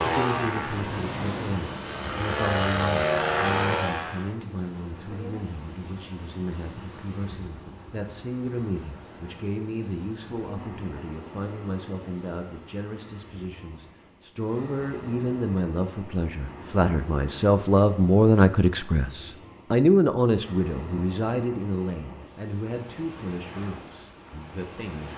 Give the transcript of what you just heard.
Celebrated conference went on, and the following morning, Americans came to my room through the window into which he was in the habit of conversing with them. That singular meeting, which gave me the useful opportunity of finding myself endowed with generous dispositions, stronger even than my love for pleasure, flattered my self-love more than I could express. I knew an honest widow who resided in a lane, and who had 2 furnished rooms. The things